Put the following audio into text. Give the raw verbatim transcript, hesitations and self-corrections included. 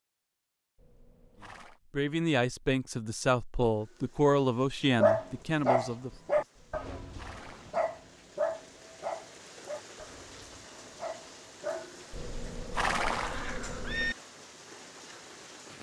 Braving the ice banks of the South Pole, the coral of Oceania, the cannibals of the...